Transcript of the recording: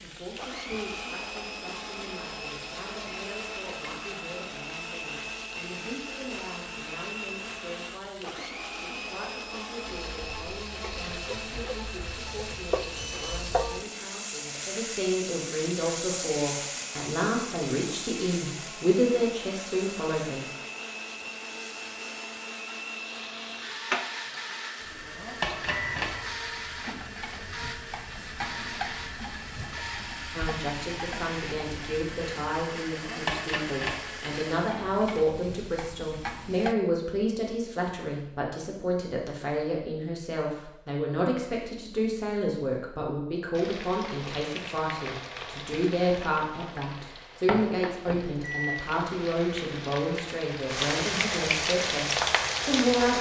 Both the snakes started questioning matters. Caterpillars thought rocky dirt belonged to them, and hint-wing rats blind them to stone filings. It got complicated. Following a storm instantly fixed the whole place. The bottom was very cracked and devastated. It rained off the floor. At last they reached the inn. Whither their chests soon followed them. Just as the sun began to gild the tides in the steeple, and another hour brought them to Bristol. Mary was pleased at his flattery, but disappointed at the failure in herself. They were not expected to do sailors' work, but would be called upon, in case of fighting, to do their part at that. Soon the gates opened, and the party rowed to the Bowen Strait, where Brandon had left their chests. The water